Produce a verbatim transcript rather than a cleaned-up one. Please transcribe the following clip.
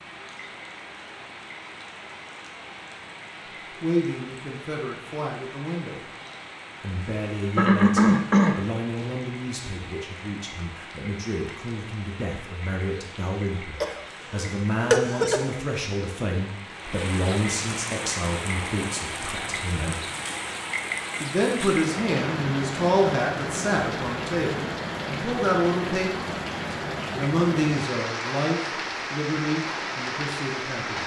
Waving the Confederate flag at the window. And barely a year later, the line in a London newspaper which had reached him at Madrid called him the death of Marriott Dalrymple, as of a man once on the threshold of fame, but long since exiled from the boots of practical men. He then put his hand in his tall hat that sat upon the table, and pulled out a little paper. And among these are life, liberty, and the pursuit of happiness.